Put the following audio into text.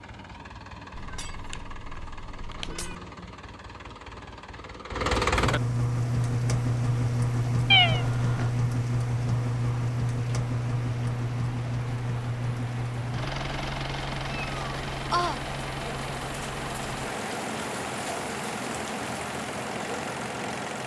(no speech)